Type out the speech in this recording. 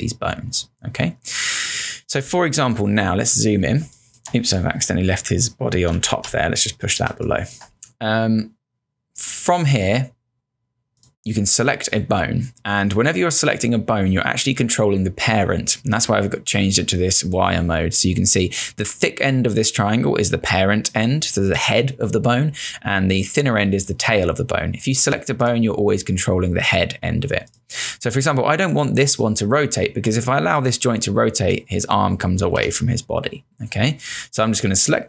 these bones, okay? So for example, now let's zoom in. Oops, I've accidentally left his body on top there. Let's just push that below. From here, you can select a bone, and whenever you're selecting a bone, you're actually controlling the parent. And that's why I've changed it to this wire mode. So you can see the thick end of this triangle is the parent end, so the head of the bone, and the thinner end is the tail of the bone. If you select a bone, you're always controlling the head end of it. So for example, I don't want this one to rotate, because if I allow this joint to rotate, his arm comes away from his body. Okay, so I'm just going to select